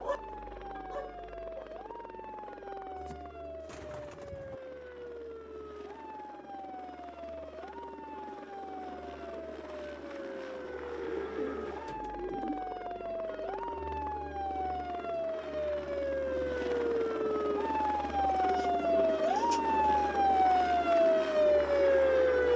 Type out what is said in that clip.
(no speech)